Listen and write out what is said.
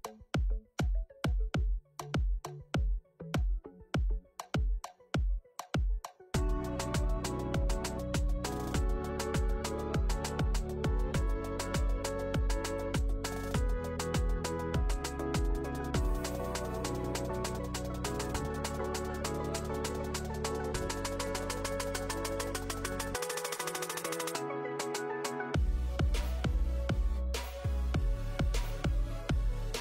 (no speech)